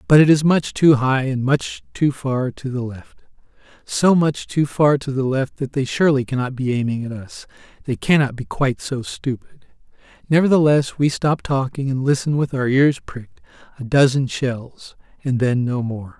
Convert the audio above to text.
But it is much too high and much too far to the left. So much too far to the left that they surely cannot be aiming at us. They cannot be quite so stupid. Nevertheless, we stop talking and listen with our ears pricked. 12 shells, and then no more.